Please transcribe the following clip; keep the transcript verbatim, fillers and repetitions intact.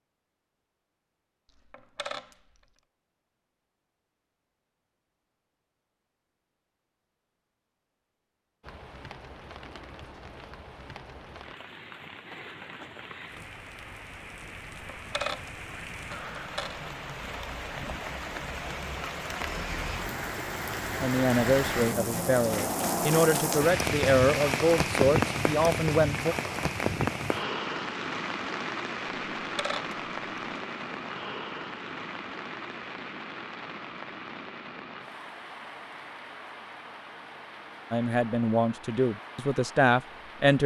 On the anniversary of his burial, in order to correct the error of gold swords, he often went for and had been wont to do with the staff, enter